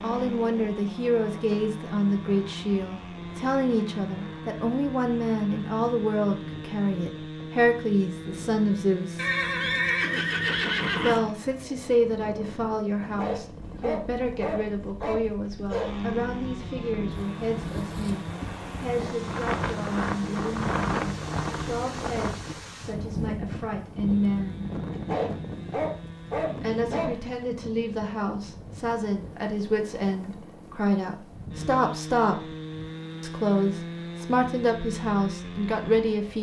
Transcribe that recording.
All in wonder, the heroes gazed on the great shield, telling each other that only one man in all the world could carry it. Heracles, the son of Zeus. Well, since you say that I defile your house, you had better get rid of Okoyo as well. Around these figures were heads of snakes, heads with black jaws and blue eyes, 12 heads such as might affright any man. And as he pretended to leave the house, Sazed, at his wit's end, cried out, "Stop, stop!" His clothes, smartened up his house, and got ready a feast